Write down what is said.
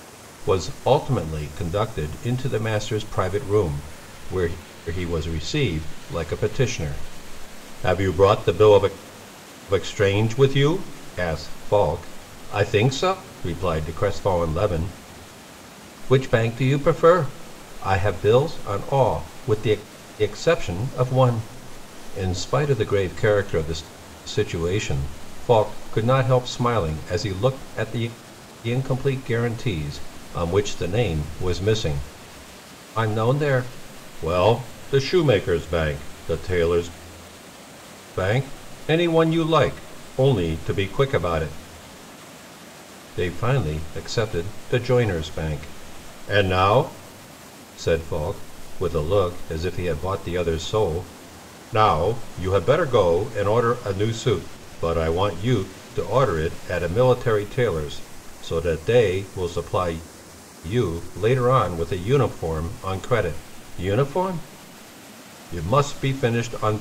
was ultimately conducted into the master's private room, where he was received like a petitioner. "Have you brought the bill of exchange with you?" asked Falk. "I think so," replied the crestfallen Levin. "Which bank do you prefer?" "I have bills on all, with the exception of one." In spite of the grave character of the situation, Falk could not help smiling as he looked at the incomplete guarantees on which the name was missing. "I'm known there." "Well, the shoemaker's bank, the tailor's bank, any one you like, only to be quick about it." They finally accepted the joiner's bank. "And now," said Falk, with a look as if he had bought the other's soul, "now you had better go and order a new suit, but I want you to order it at a military tailor's, so that they will supply you later on with a uniform on credit." "Uniform?" "It must be finished on